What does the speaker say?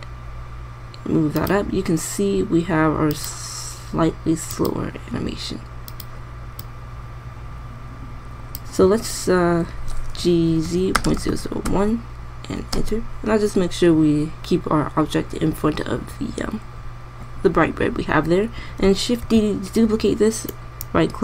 Move that up. You can see we have our slightly slower animation. So let's GZ.001 and enter. And I'll just make sure we keep our object in front of the bright red we have there. And Shift D to duplicate this. Right click.